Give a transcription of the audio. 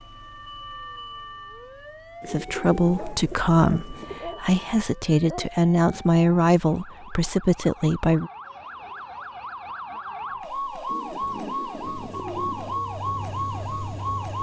Of trouble to come, I hesitated to announce my arrival precipitately by